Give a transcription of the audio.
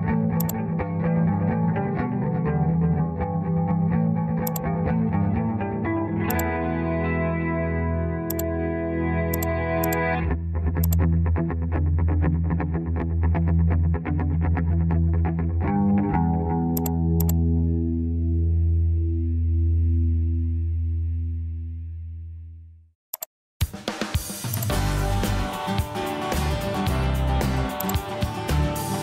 (no speech)